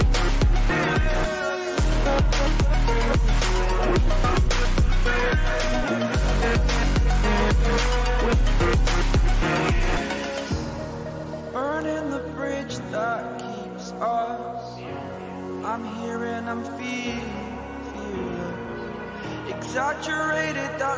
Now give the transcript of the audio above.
Burning the bridge that keeps us. I'm here and I'm feeling fearless. Exaggerated that